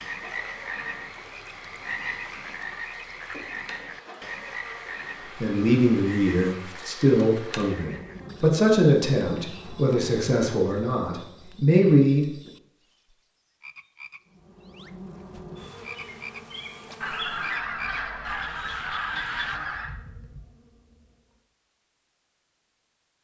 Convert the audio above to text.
and leaving the reader still hungry. But such an attempt, whether successful or not, may read